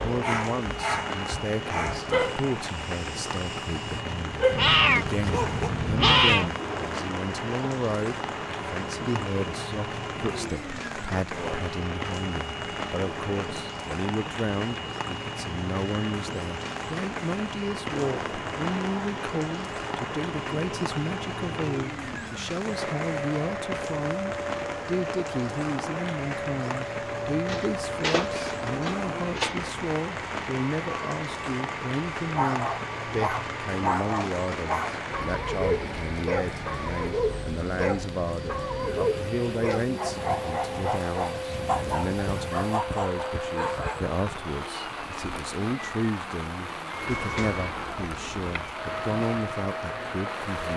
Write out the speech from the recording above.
More than once on the staircase, he thought he heard a stair creak behind him. Again and again, as he went along the road, he fancied he heard a soft footstep padding behind him. But of course, when he looked round, he could see no one was there. Like my dear's walk, when we recall to do the greatest magic of all, to show us how we are to find dear Dicky, who is in mankind. Do this for us, and in our hearts we swore we'll never ask you for anything more. Death came among the Ardens, and that child became the heir to the name and the lands of Arden. Up the hill they went into the downs, and then out among the furze bushes. But afterwards, that it was all True's doing, he could never, he was sure, have gone on without that good companion.